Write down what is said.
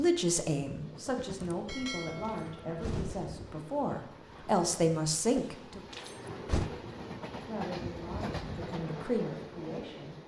religious aim, such as no people at large ever possessed before, else they must sink. Rather than become the cream of creation.